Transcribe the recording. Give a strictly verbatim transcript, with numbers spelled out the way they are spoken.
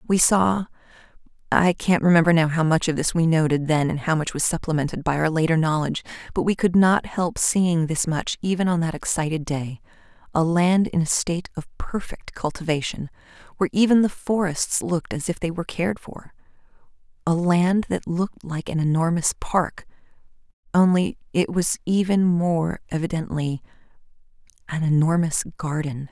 we saw. I can't remember now how much of this we noted then and how much was supplemented by our later knowledge, but we could not help seeing this much even on that excited day. A land in a state of perfect cultivation, where even the forests looked as if they were cared for. A land that looked like an enormous park, only it was even more evidently an enormous garden.